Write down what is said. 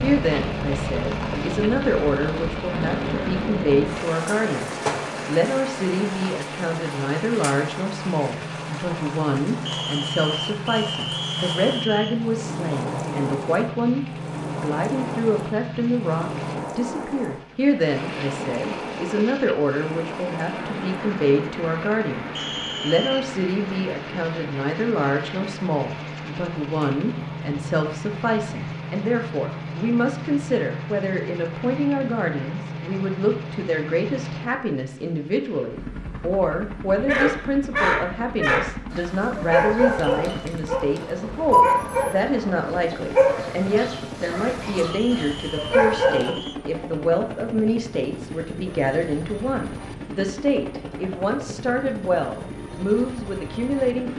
Here then, I said, is another order which will have to be conveyed to our guardians. Let our city be accounted neither large nor small, but one and self-sufficing. The red dragon was slain, and the white one, gliding through a cleft in the rock, disappeared. Here then, I said, is another order which will have to be conveyed to our guardians. Let our city be accounted neither large nor small, but one and self-sufficing. And therefore, we must consider whether in appointing our guardians, we would look to their greatest happiness individually, or whether this principle of happiness does not rather reside in the state as a whole. That is not likely, and yet there might be a danger to the poor state if the wealth of many states were to be gathered into one. The state, if once started well, moves with accumulating